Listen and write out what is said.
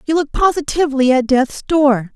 You look positively at death's door.